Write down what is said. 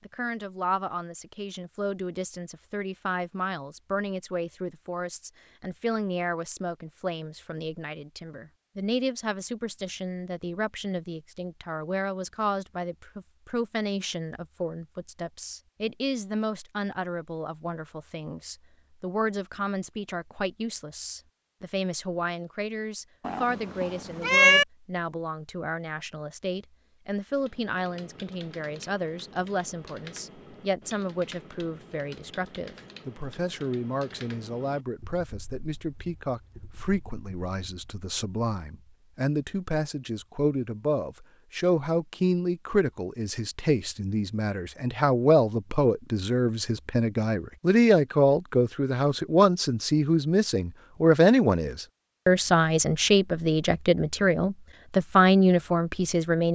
The current of lava on this occasion flowed to a distance of 35 miles, burning its way through the forests and filling the air with smoke and flames from the ignited timber. The natives have a superstition that the eruption of the extinct Tarawera was caused by the profanation of foreign footsteps. It is the most unutterable of wonderful things. The words of common speech are quite useless. The famous Hawaiian craters, far the greatest in the world, now belong to our national estate, and the Philippine Islands contain various others of less importance, yet some of which have proved very destructive. The professor remarks in his elaborate preface that Mr. Peacock frequently rises to the sublime, and the two passages quoted above show how keenly critical is his taste in these matters, and how well the poet deserves his panegyric. "Liddy," I called, "go through the house at once and see who's missing, or if anyone is." Size and shape of the ejected material, the fine uniform pieces remaining